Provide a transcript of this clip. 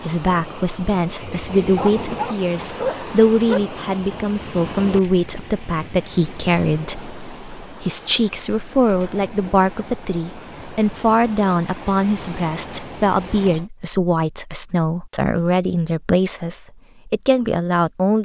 His back was bent as with the weight of years, though really it had become so from the weight of the pack that he carried. His cheeks were furrowed like the bark of a tree, and far down upon his breast fell a beard as white as snow. Are already in their places, it can be allowed only